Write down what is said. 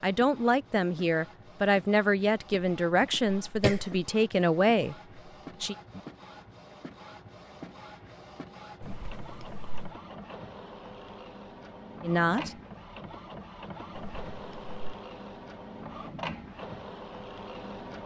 I don't like them here, but I've never yet given directions for them to be taken away. Not?